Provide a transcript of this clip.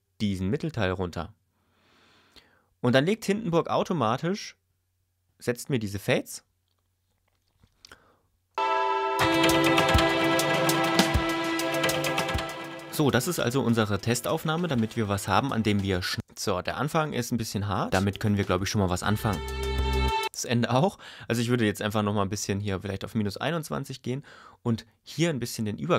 diesen Mittelteil runter. Und dann legt Hindenburg automatisch, setzt mir diese Fades. So, das ist also unsere Testaufnahme, damit wir was haben, an dem wir... So, der Anfang ist ein bisschen hart. Damit können wir, glaube ich, schon mal was anfangen. Das Ende auch. Also ich würde jetzt einfach noch mal ein bisschen hier vielleicht auf -21 gehen und hier ein bisschen den Übergang